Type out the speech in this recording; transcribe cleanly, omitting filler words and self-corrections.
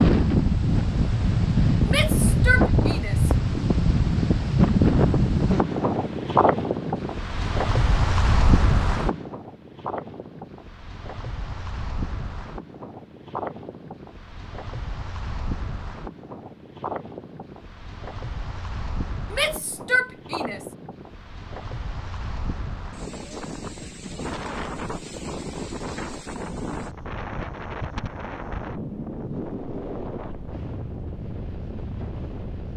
Mr. Penis. Mr. Penis.